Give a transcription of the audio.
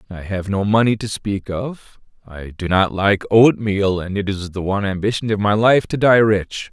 I have no money to speak of. I do not like oatmeal, and it is the one ambition of my life to die rich.